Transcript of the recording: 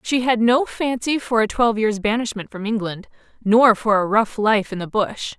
She had no fancy for a 12 years' banishment from England, nor for a rough life in the bush.